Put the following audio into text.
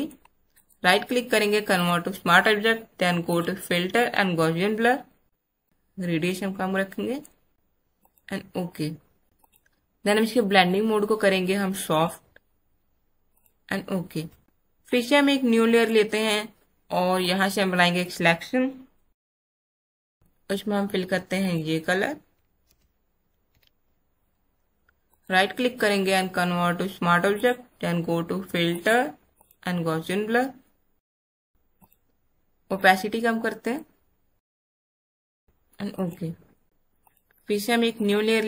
Right click करेंगे, convert to smart object, then go to filter and Gaussian blur, radiation कम रखेंगे and okay. Then हम इसके blending mode को करेंगे हम सॉफ्ट एंड ओके। फिर से हम एक न्यू लेयर लेते हैं और यहां से हम बनाएंगे एक सिलेक्शन, उसमें हम फिल करते हैं ये कलर, राइट क्लिक करेंगे and convert to smart object, then go to filter and Gaussian blur, opacity कम करते हैं एंड ओके। फिर से हम एक न्यू लेयर